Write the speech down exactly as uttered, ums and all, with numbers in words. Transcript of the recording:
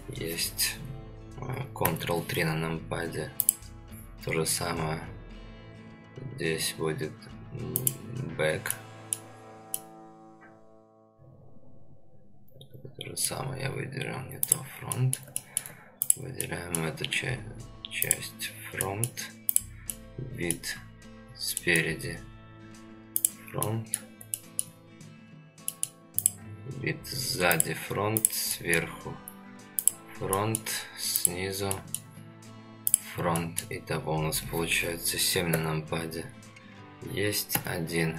Есть контрол три на нампаде. То же самое. Здесь будет back. То же самое я выделил не то front. Выделяем эту часть, часть front. Вид спереди front. Вид сзади фронт, сверху фронт, снизу фронт. Итого у нас получается семь на нампаде. Есть один